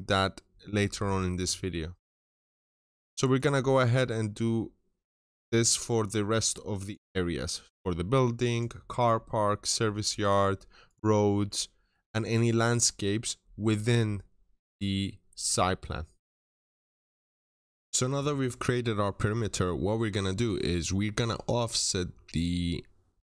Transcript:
that later on in this video. So we're gonna go ahead and do this for the rest of the areas, for the building, car park, service yard, roads, and any landscapes within the site plan. So now that we've created our perimeter, what we're gonna do is we're gonna offset the